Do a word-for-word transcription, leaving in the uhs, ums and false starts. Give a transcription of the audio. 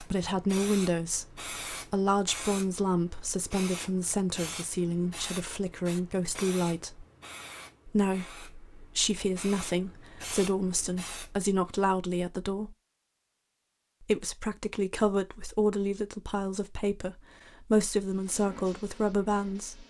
but it had no windows. A large bronze lamp suspended from the centre of the ceiling shed a flickering, ghostly light. "No, she fears nothing," said Ormiston, as he knocked loudly at the door. It was practically covered with orderly little piles of paper, most of them encircled with rubber bands.